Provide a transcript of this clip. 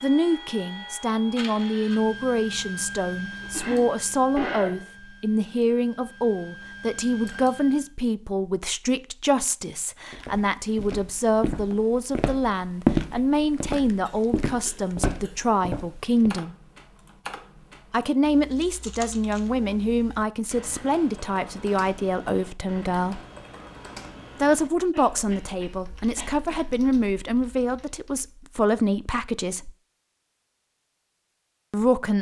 The new king, standing on the inauguration stone, swore a solemn oath in the hearing of all that he would govern his people with strict justice, and that he would observe the laws of the land and maintain the old customs of the tribe or kingdom. I could name at least a dozen young women whom I consider splendid types of the ideal Overton girl. There was a wooden box on the table, and its cover had been removed and revealed that it was full of neat packages. Rook and